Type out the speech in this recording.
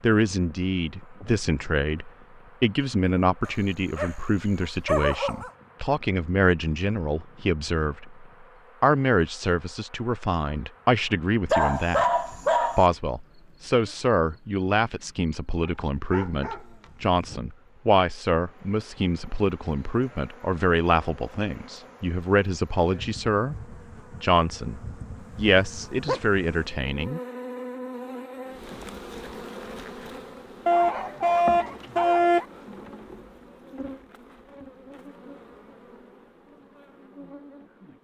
There is indeed this in trade. It gives men an opportunity of improving their situation. Talking of marriage in general, he observed, "Our marriage service is too refined." I should agree with you on that. Boswell. So, sir, you laugh at schemes of political improvement. Johnson. Why, sir, most schemes of political improvement are very laughable things. You have read his apology, sir? Johnson. Yes, it is very entertaining.